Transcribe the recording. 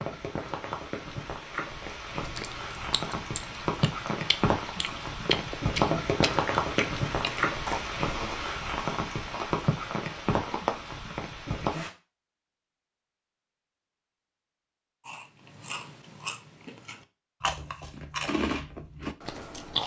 (no speech)